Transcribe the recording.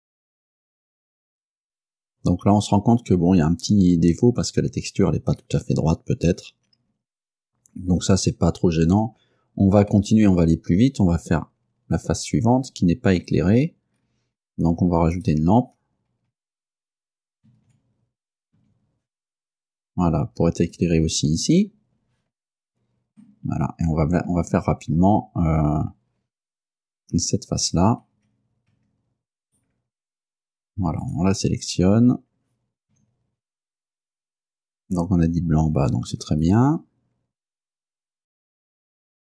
Donc là on se rend compte que bon, il y a un petit défaut parce que la texture elle est pas tout à fait droite peut-être. Donc ça c'est pas trop gênant. On va continuer, on va aller plus vite, on va faire la face suivante qui n'est pas éclairée. Donc on va rajouter une lampe. Voilà, pour être éclairé aussi ici. Voilà, et on va faire rapidement cette face-là. Voilà, on la sélectionne. Donc on a dit blanc en bas, donc c'est très bien.